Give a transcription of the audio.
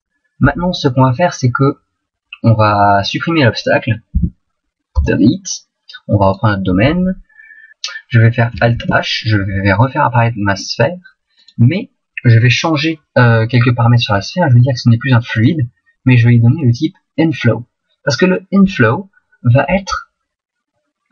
Maintenant, ce qu'on va faire, c'est que on va supprimer l'obstacle, delete, on va reprendre notre domaine, je vais faire Alt-H, je vais refaire apparaître ma sphère, mais je vais changer quelques paramètres sur la sphère, je vais dire que ce n'est plus un fluide, mais je vais lui donner le type Inflow, parce que le Inflow va être